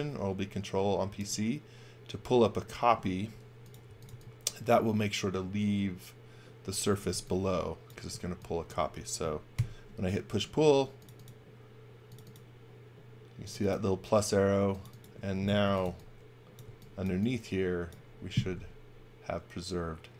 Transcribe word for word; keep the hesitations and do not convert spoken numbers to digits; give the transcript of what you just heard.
or will be control on P C to pull up a copy. That will make sure to leave the surface below because it's going to pull a copy. So when I hit push pull, you see that little plus arrow, and now underneath here we should have preserved